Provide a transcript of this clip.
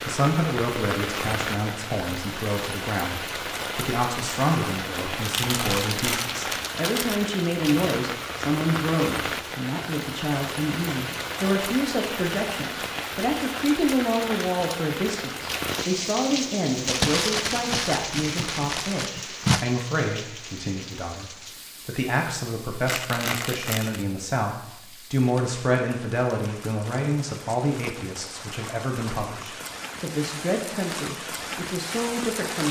The son had a rope ready to catch round its horns and throw it to the ground, but the ox was stronger than the rope and soon tore it in pieces. Every time she made a noise, someone groaned, and that made the child uneasy. There were 3 such projections, but after creeping along the wall for a distance, they saw the end of a broken side step near the top edge. I am afraid, continued the daughter, that the acts of the professed friends of Christianity in the South do more to spread infidelity than the writings of all the atheists which have ever been published. But this dread country, which was so different from